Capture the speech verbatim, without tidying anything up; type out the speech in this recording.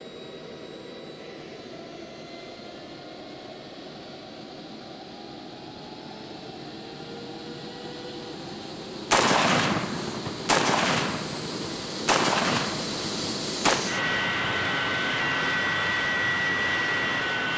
(no speech)